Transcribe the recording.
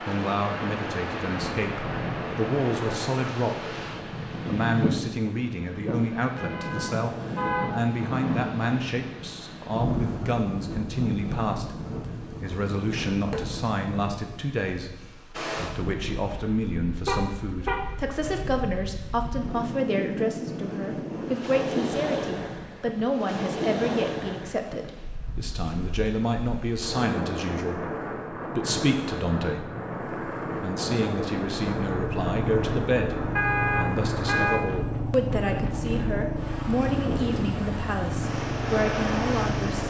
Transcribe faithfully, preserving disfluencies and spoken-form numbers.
Long Lao meditated an escape. The walls were solid rock. A man was sitting reading at the only outlet to the cell, and behind that man shapes armed with guns continually passed. His resolution not to sign lasted two days, after which he offered a million for some food. Successive governors often offer their addresses to her with great sincerity, but no one has ever yet been accepted. This time the jailer might not be as silent as usual, but speak to Dante, and seeing that he received no reply, go to the bed, and thus discover all. Would that I could see her morning and evening in the palace, where I can no longer